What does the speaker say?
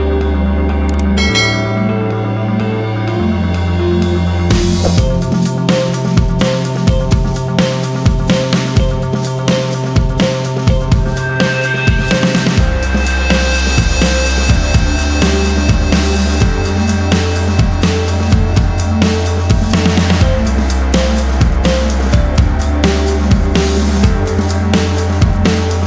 (no speech)